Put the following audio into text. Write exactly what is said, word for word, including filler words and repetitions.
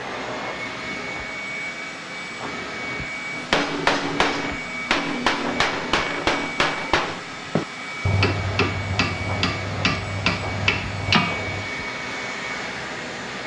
(no speech)